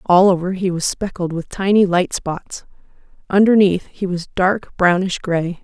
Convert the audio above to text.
All over he was speckled with tiny light spots. Underneath he was dark brownish gray,